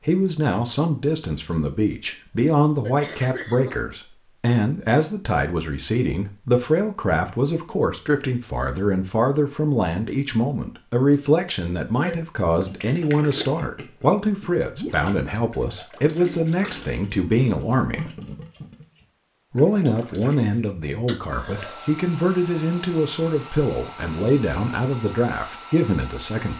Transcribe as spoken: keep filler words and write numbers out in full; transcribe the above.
He was now some distance from the beach, beyond the white-capped breakers, and as the tide was receding, the frail craft was of course drifting farther and farther from land each moment, a reflection that might have caused anyone to start, while to Fritz, bound and helpless, it was the next thing to being alarming. Rolling up one end of the old carpet, he converted it into a sort of pillow and lay down out of the draft, giving it a second